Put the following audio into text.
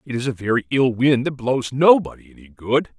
It is a very ill wind that blows nobody any good.